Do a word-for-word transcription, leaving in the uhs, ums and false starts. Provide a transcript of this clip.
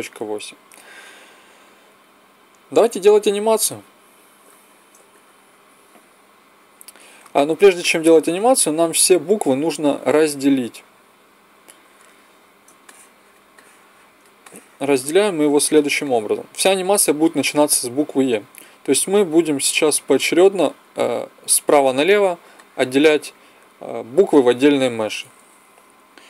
точка восемь. Давайте делать анимацию. А, но прежде чем делать анимацию, нам все буквы нужно разделить. Разделяем мы его следующим образом. Вся анимация будет начинаться с буквы Е. То есть мы будем сейчас поочередно э, справа налево отделять э, буквы в отдельные меши.